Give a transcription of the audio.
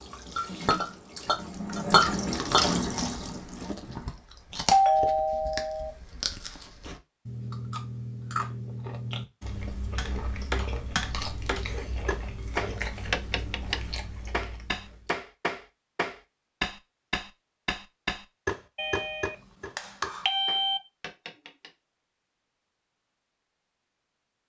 (no speech)